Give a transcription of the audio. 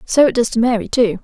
So it does to Mary too.